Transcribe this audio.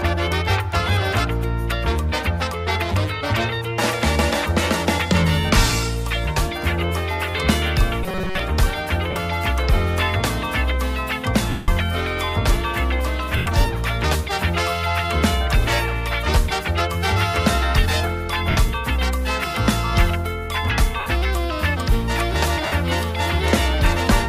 (no speech)